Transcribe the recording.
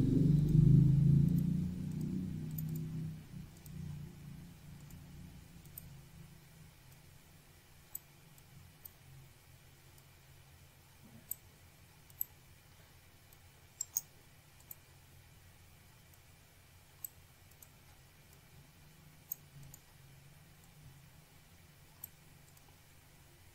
(no speech)